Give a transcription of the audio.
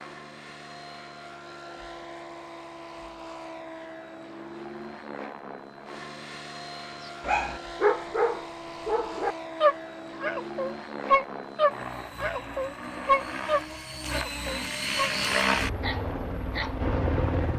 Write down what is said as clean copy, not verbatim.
(no speech)